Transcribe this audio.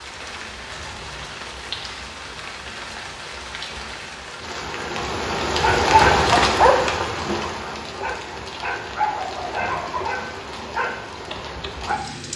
(no speech)